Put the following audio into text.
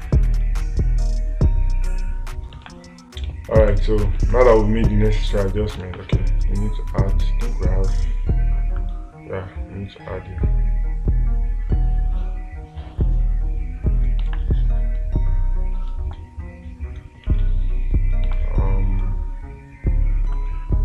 Alright, so now that we've made the necessary adjustment, okay, we need to add, I think we have, yeah, we need to add it.